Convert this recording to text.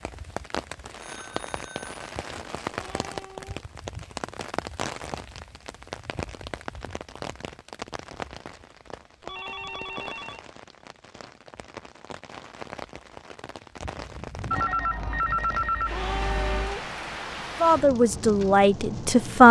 Father was delighted to find